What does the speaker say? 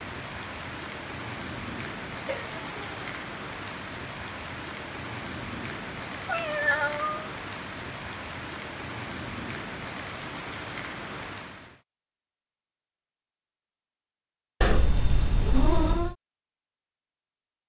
(no speech)